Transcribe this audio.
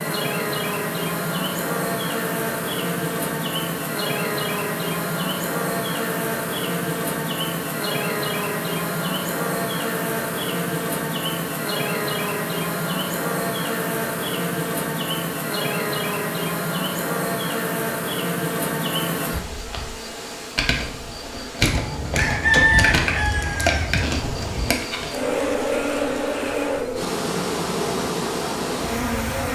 (no speech)